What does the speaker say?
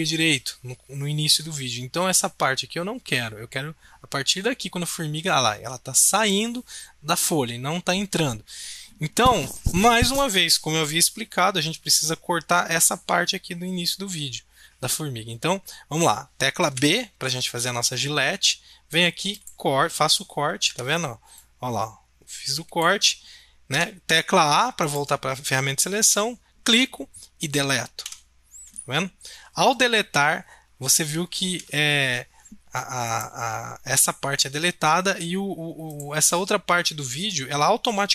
direito no início do vídeo. Então essa parte aqui eu não quero. Eu quero a partir daqui, quando a formiga, lá, ela está saindo da folha e não está entrando. Então, mais uma vez, como eu havia explicado, a gente precisa cortar essa parte aqui do início do vídeo da formiga. Então, vamos lá. Tecla B para a gente fazer a nossa gilete. Vem aqui, faço o corte, tá vendo? Olha lá, fiz o corte, né? Tecla A para voltar para a ferramenta de seleção, clico e deleto. Tá vendo? Ao deletar, você viu que essa parte é deletada e essa outra parte do vídeo, ela automaticamente